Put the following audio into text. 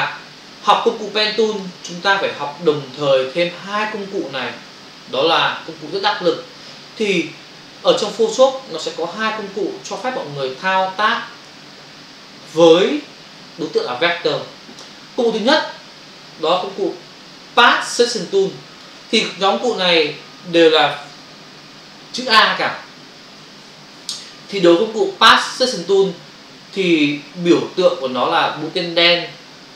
Học công cụ pen tool, chúng ta phải học đồng thời thêm hai công cụ này. Đó là công cụ rất đắc lực. Thì ở trong Photoshop nó sẽ có hai công cụ cho phép mọi người thao tác với đối tượng là vector. Công cụ thứ nhất đó là công cụ Path Selection Tool. Thì nhóm cụ này đều là chữ A cả. Thì đối với công cụ Path Selection Tool thì biểu tượng của nó là mũi tên đen